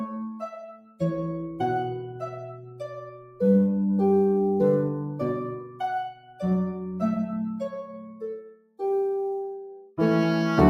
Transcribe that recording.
(no speech)